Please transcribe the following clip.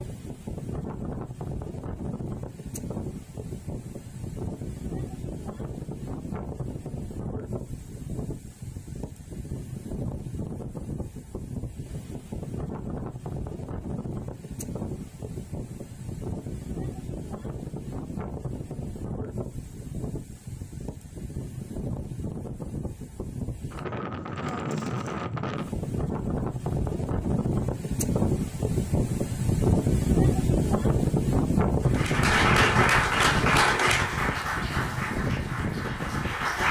(no speech)